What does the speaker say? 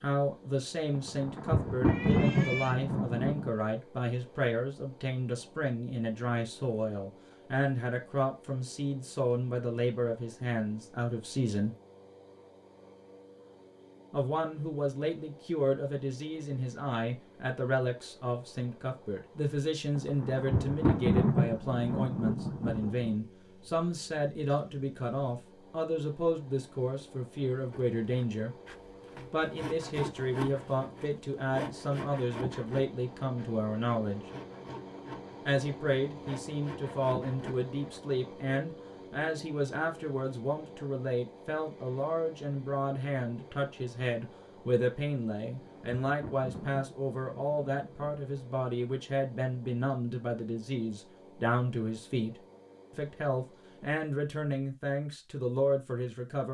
how the same St. Cuthbert, living the life of an anchorite, by his prayers obtained a spring in a dry soil, and had a crop from seed sown by the labor of his hands out of season. Of one who was lately cured of a disease in his eye at the relics of St. Cuthbert. The physicians endeavored to mitigate it by applying ointments, but in vain. Some said it ought to be cut off, others opposed this course for fear of greater danger. But in this history we have thought fit to add some others which have lately come to our knowledge. As he prayed, he seemed to fall into a deep sleep, and, as he was afterwards wont to relate, felt a large and broad hand touch his head where the pain lay, and likewise pass over all that part of his body which had been benumbed by the disease, down to his feet. Perfect health, and returning thanks to the Lord for his recovery,